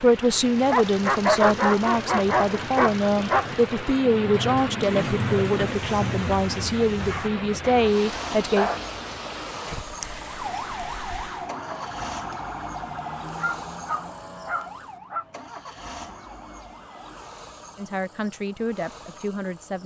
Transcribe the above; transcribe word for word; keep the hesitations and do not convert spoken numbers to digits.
for it was soon evident from certain remarks made by the coroner that the theory which Archdale had put forward at the club and Bryce's hearing the previous day had gained entire country to a depth of two hundred seventy